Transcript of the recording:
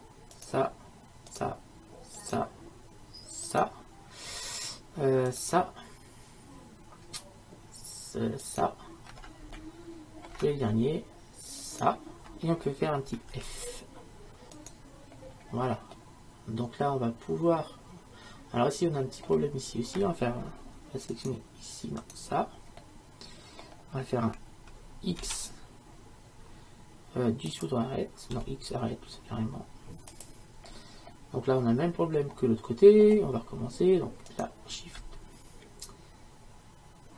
ça, ça, ça, ça, ça, ça, et le dernier, ça, et on peut faire un petit F. Voilà. Donc là, on va pouvoir... Alors ici, on a un petit problème ici aussi. On va faire... On va sélectionner ici, non, ça. On va faire un X du sous arrête. Non, X arrête, carrément. Donc là, on a le même problème que l'autre côté. On va recommencer. Donc là, Shift.